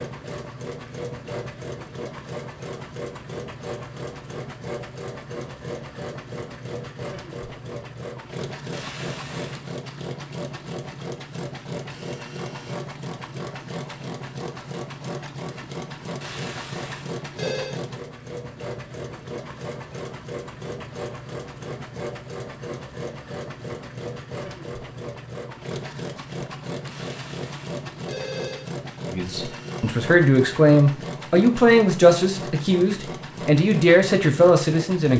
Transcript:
Was heard to exclaim, "Are you playing with justice, accused? And do you dare set your fellow citizens in a